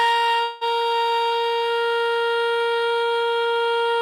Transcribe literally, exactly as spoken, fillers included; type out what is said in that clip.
(no speech)